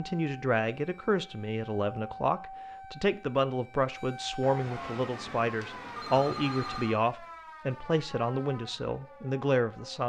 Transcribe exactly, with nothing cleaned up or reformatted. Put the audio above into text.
continue to drag, it occurs to me at eleven o'clock to take the bundle of brushwood swarming with the little spiders, all eager to be off, and place it on the windowsill in the glare of the sun.